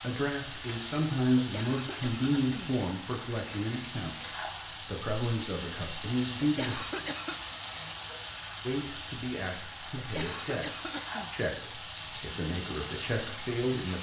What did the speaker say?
A draft is sometimes the most convenient form for collecting an account. The prevalence of the custom is due to wait to be asked to pay a check. Check. If the maker of the check failed in the